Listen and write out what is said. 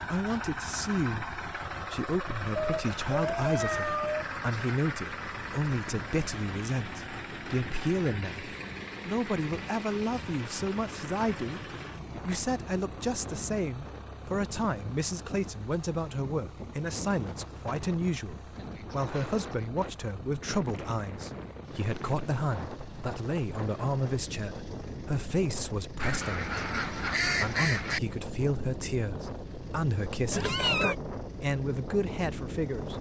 I wanted to see you. She opened her pretty child eyes at him, and he noted, only to bitterly resent, the appeal in them. Nobody will ever love you so much as I do. You said I looked just the same. For a time Mrs. Clayton went about her work in a silence quite unusual, while her husband watched her with troubled eyes. He had caught the hand that lay on the arm of his chair. Her face was pressed on it, and on it he could feel her tears and her kisses. And with a good head for figures,